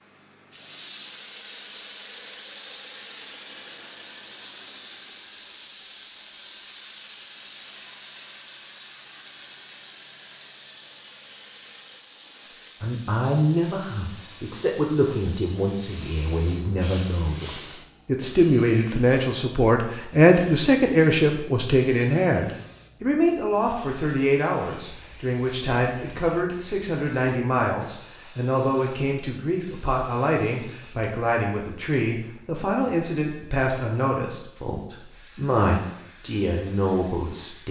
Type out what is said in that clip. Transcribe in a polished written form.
I never have, except with looking at him once a year when he's never known. It stimulated financial support, and the second airship was taken in hand. It remained aloft for 38 hours, during which time it covered 690 miles, and although it came to grief upon alighting by colliding with a tree, the final incident passed unnoticed. My dear noble